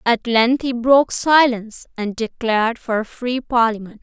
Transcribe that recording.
At length he broke silence and declared for a free parliament.